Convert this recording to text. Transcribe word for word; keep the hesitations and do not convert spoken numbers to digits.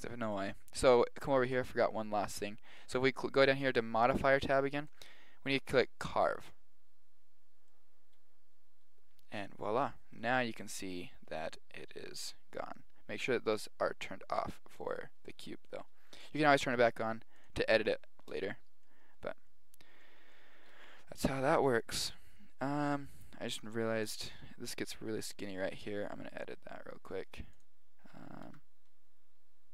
no way. So come over here, I forgot one last thing. So if we cl go down here to modifier tab again, we need to click carve. And voila, now you can see that it is gone. Make sure that those are turned off for the cube though. You can always turn it back on to edit it later. But that's how that works. Um, I just realized this gets really skinny right here. I'm going to edit that real quick. Um,